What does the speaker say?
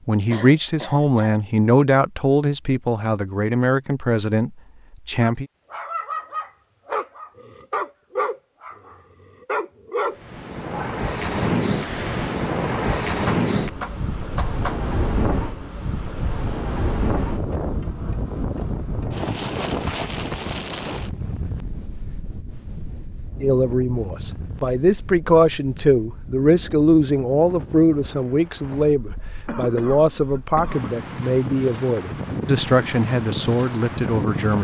When he reached his homeland, he no doubt told his people how the great American president championed. Of remorse. By this precaution, too, the risk of losing all the fruit of some weeks of labor by the loss of a pocketbook may be avoided. Destruction had the sword lifted over Germany.